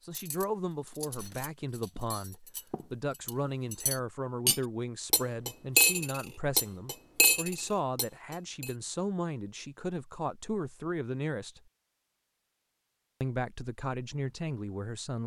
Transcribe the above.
So she drove them before her back into the pond, the ducks running in terror from her with their wings spread, and she not pressing them, for he saw that had she been so minded she could have caught 2 or 3 of the nearest. Back to the cottage near Tangley where her son